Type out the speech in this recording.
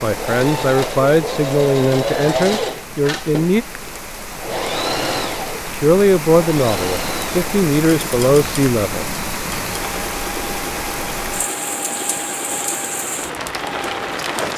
My friends, I replied, signaling them to enter. You're in need? Purely aboard the Nautilus, 50 meters below sea level.